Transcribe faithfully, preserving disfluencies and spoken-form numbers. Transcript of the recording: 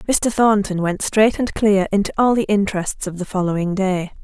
Mister Thornton went straight and clear into all the interests of the following day.